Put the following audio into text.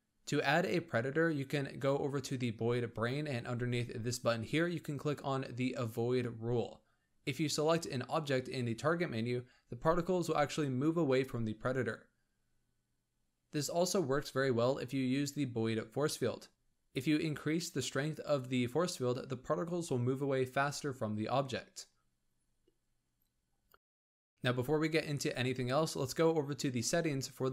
To add a predator, you can go over to the Boyd Brain, and underneath this button here, you can click on the Avoid Rule. If you select an object in the target menu, the particles will actually move away from the predator. This also works very well if you use the Boyd Force Field. If you increase the strength of the force field, the particles will move away faster from the object. Now before we get into anything else, let's go over to the settings for